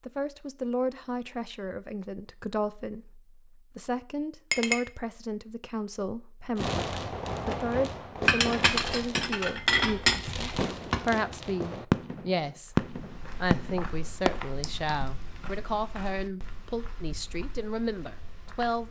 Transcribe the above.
The first was the Lord High Treasurer of England, Godolphin; the second, the Lord President of the Council, Pembroke; the third, the Lord Vicar of Peel, Newcastle. Perhaps yes, I think we certainly shall. We're to call for her in Pulteney Street, and remember, 12